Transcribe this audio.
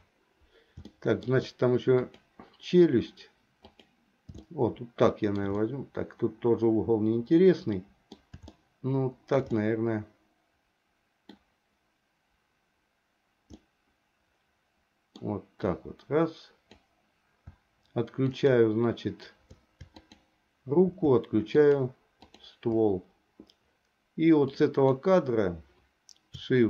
Так, значит, там еще челюсть. Вот, тут так я, наверное, возьму. Так, тут тоже угол неинтересный. Ну, так, наверное. Вот так вот. Раз. Отключаю, значит, руку, отключаю ствол. И вот с этого кадра Shift